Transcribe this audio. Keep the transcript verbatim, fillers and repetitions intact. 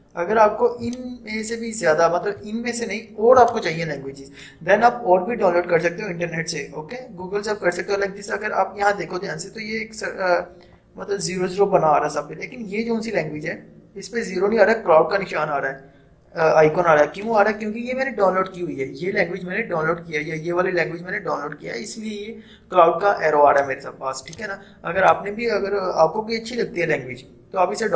अगर आपको इनमें से भी ज़्यादा, मतलब इनमें से नहीं और आपको चाहिए लैंग्वेजेस, देन आप और भी डाउनलोड कर सकते हो इंटरनेट से, ओके, गूगल से आप कर सकते हो। लाइक दिस, अगर आप यहाँ देखो ध्यान से तो ये एक आ, मतलब जीरो जीरो बना आ रहा है सब पे, लेकिन ये जो सी लैंग्वेज है इस पर जीरो नहीं आ रहा है, क्राउड का निशान आ रहा है, आइकॉन आ रहा है। क्यों आ रहा है? क्योंकि ये मैंने डाउनलोड की हुई है, ये लैंग्वेज मैंने डाउनलोड किया है, ये वाली लैंग्वेज मैंने डाउनलोड किया है, इसलिए ये क्लाउड का एरो आ रहा है मेरे पास, ठीक है ना। अगर आपने भी, अगर आपको भी अच्छी लगती है लैंग्वेज तो आप इसे